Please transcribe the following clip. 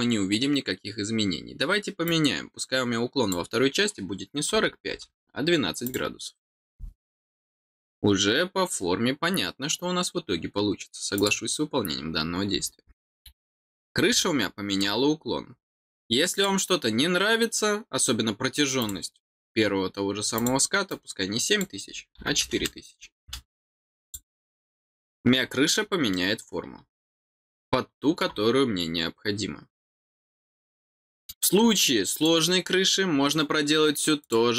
мы не увидим никаких изменений. Давайте поменяем. Пускай у меня уклон во второй части будет не 45, а 12 градусов. Уже по форме понятно, что у нас в итоге получится. Соглашусь с выполнением данного действия. Крыша у меня поменяла уклон. Если вам что-то не нравится, особенно протяженность первого того же самого ската, пускай не 7000, а 4000. Моя крыша поменяет форму под ту, которую мне необходимо. В случае сложной крыши можно проделать все то же